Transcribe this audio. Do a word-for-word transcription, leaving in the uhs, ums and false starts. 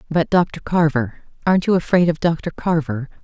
But Doctor Carver, aren't you afraid of Doctor Carver?